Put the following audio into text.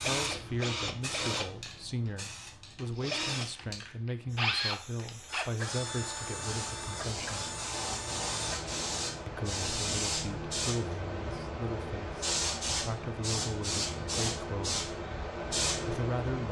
Charles feared that Mr. Bolt, Sr., was wasting his strength and making himself ill by his efforts to get rid of the concession. The girl with the little feet, little hands, little face, attractive little waist, great clothes, with a rather